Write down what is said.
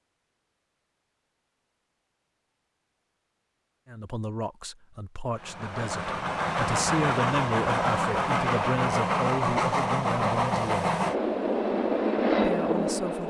Upon the rocks and parch the desert, and to sear the memory of Africa into the brains of all who ever been there away. There on the sofa